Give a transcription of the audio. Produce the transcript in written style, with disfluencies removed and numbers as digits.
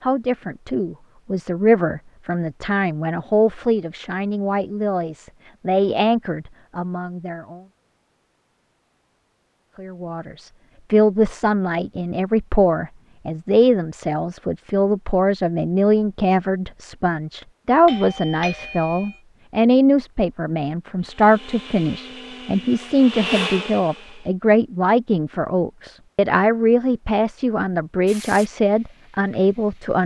How different, too, was the river from the time when a whole fleet of shining white lilies lay anchored among their own clear waters, filled with sunlight in every pore, as they themselves would fill the pores of a million-cavered sponge. Dowd was a nice fellow, and a newspaper man from start to finish, and he seemed to have developed a great liking for Oakes. "Did I really pass you on the bridge?" I said, unable to